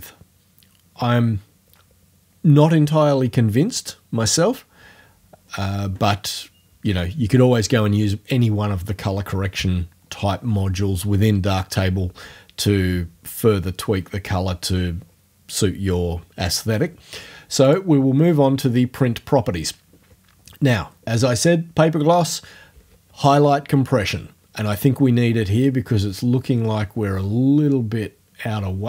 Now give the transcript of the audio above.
I'm not entirely convinced myself, but you know, you could always go and use any one of the color correction type modules within Darktable to further tweak the color to suit your aesthetic. So we will move on to the print properties. Now, as I said, paper gloss, highlight compression. And I think we need it here because it's looking like we're a little bit out of